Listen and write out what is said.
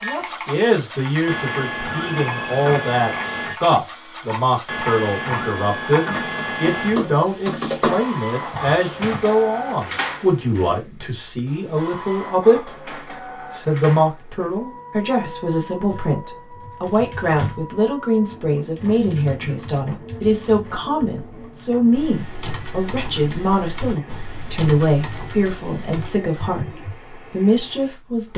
What is the use of repeating all that stuff? The Mock Turtle interrupted. If you don't explain it as you go on. Would you like to see a little of it? Said the Mock Turtle. Her dress was a simple print, a white ground with little green sprays of maidenhair traced on it. It is so common, so mean, a wretched monosyllable. Turned away, fearful and sick of heart. The mischief was